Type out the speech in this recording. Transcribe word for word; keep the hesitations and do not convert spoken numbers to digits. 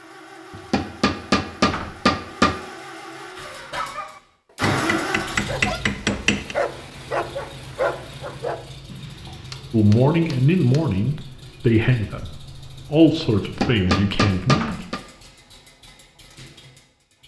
Well, morning and in the morning, they hang them. All sorts of things you can't